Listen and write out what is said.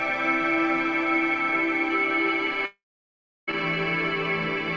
(no speech)